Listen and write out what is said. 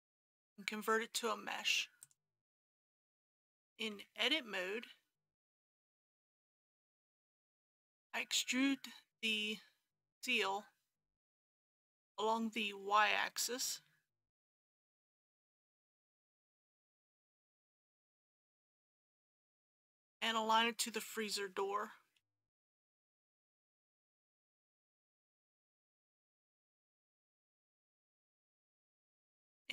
and convert it to a mesh. In edit mode, I extrude the seal along the y-axis. And align it to the freezer door.